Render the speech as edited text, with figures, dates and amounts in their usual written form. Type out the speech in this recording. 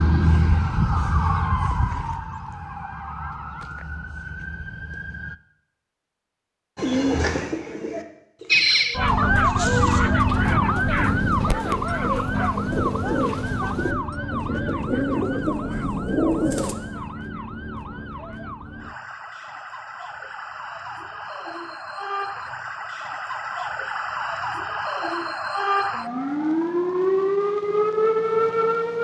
(no speech)